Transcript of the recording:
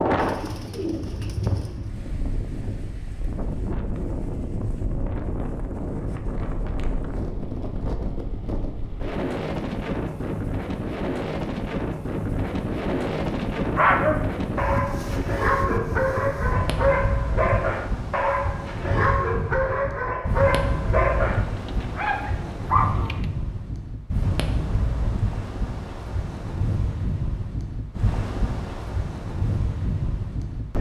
(no speech)